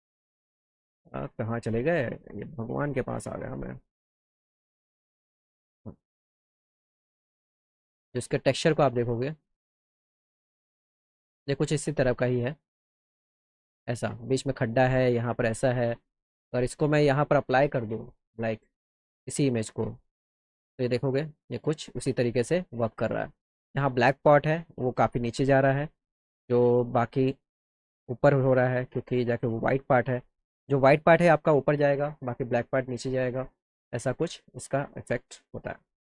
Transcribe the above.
कहाँ चले गए? ये भगवान के पास आ गया मैं। जिसके टेक्सचर को आप देखोगे, ये कुछ इसी तरह का ही है। ऐसा बीच में खड्डा है, यहाँ पर ऐसा है। अगर इसको मैं यहाँ पर अप्लाई कर दूँ लाइक इसी इमेज को, तो ये देखोगे ये कुछ उसी तरीके से वर्क कर रहा है। यहाँ ब्लैक पॉट है वो काफ़ी नीचे जा रहा है, जो बाकी ऊपर हो रहा है, क्योंकि जाके वो वाइट पार्ट है। जो वाइट पार्ट है आपका ऊपर जाएगा, बाकी ब्लैक पार्ट नीचे जाएगा। ऐसा कुछ इसका इफेक्ट होता है।